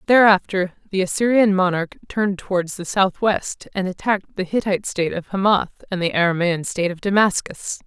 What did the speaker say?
Thereafter, the Assyrian monarch turned towards the southwest and attacked the Hittite state of Hamath and the Aramaean state of Damascus.